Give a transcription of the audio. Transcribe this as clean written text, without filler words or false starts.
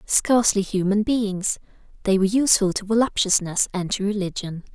Scarcely human beings, they were useful to voluptuousness and to religion.